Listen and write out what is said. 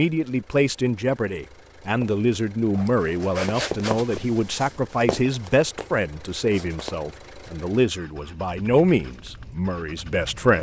immediately placed in jeopardy, and the lizard knew Murray well enough to know that he would sacrifice his best friend to save himself, and the lizard was by no means Murray's best friend.